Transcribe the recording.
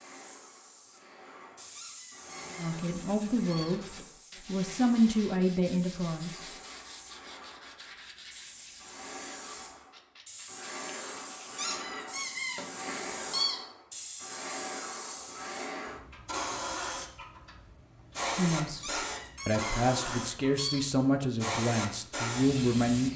Archon of the Worlds was summoned to aid their enterprise. Yes. But I passed with scarcely so much as a glance the room where my